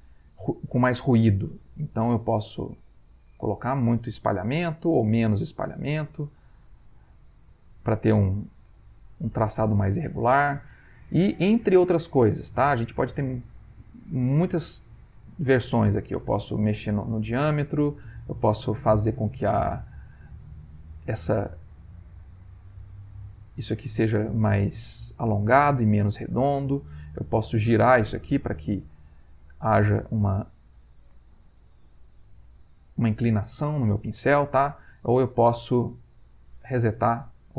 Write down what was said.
ruído. Então eu posso colocar muito espalhamento ou menos espalhamento para ter um traçado mais irregular e entre outras coisas, tá? A gente pode ter muitas versões aqui. Eu posso mexer no diâmetro, eu posso fazer com que isso aqui seja mais alongado e menos redondo. Eu posso girar isso aqui para que haja uma inclinação no meu pincel, tá? Ou eu posso resetar